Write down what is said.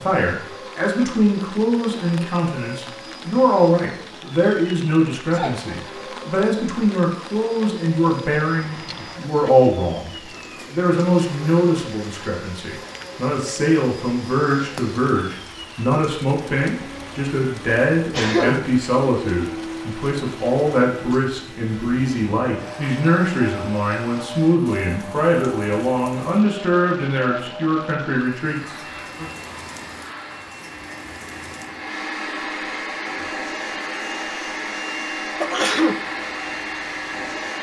Sire, as between clothes and countenance, you're all right. There is no discrepancy. But as between your clothes and your bearing, we're all wrong. There is a most noticeable discrepancy. Not a sail from verge to verge. Not a smoke tank, just a dead and empty solitude. In place of all that brisk and breezy light, these nurseries of mine went smoothly and privately along, undisturbed in their obscure country retreats.